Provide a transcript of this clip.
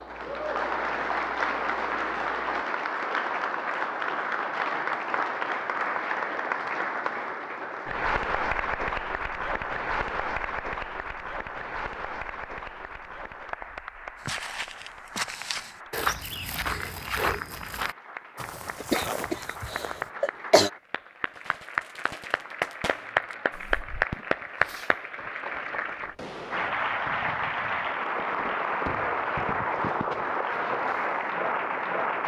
(no speech)